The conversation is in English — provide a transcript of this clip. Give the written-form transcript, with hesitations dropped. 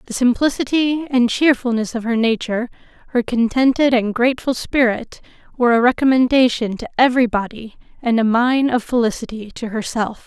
The simplicity and cheerfulness of her nature, her contented and grateful spirit, were a recommendation to everybody and a mine of felicity to herself.